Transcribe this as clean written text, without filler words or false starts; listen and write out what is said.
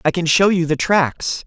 I can show you the tracks.